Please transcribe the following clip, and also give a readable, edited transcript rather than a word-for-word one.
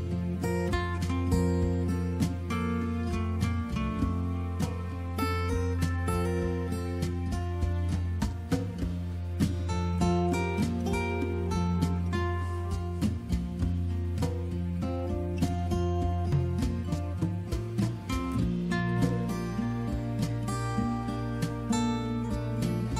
(no speech)